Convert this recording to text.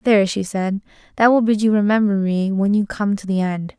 "There," she said. "That will bid you remember me when you come to the end."